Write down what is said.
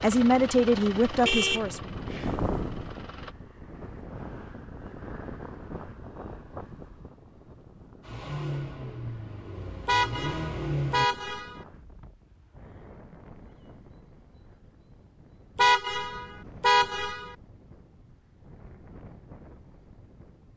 As he meditated, he whipped up his horse.